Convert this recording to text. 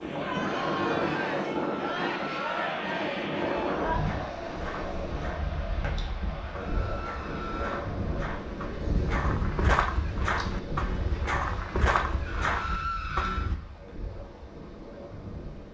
(no speech)